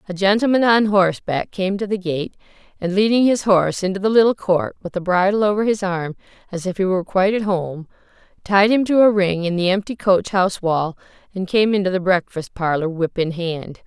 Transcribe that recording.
A gentleman on horseback came to the gate, and leading his horse into the little court with the bridle over his arm as if he were quite at home, tied him to a ring in the empty coach-house wall, and came into the breakfast parlour whip in hand.